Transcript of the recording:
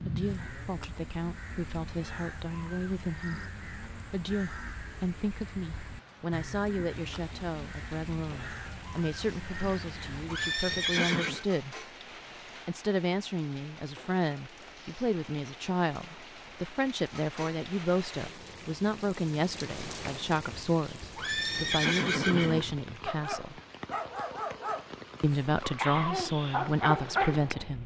Adieu, faltered the Count, who felt his heart die away within him. Adieu, and think of me. When I saw you at your chateau at Bragelonne, I made certain proposals to you which you perfectly understood. Instead of answering me as a friend, you played with me as a child. The friendship, therefore, that you boast of was not broken yesterday by the shock of swords, but by your dissimulation at your castle. He seemed about to draw his sword when Athos prevented him.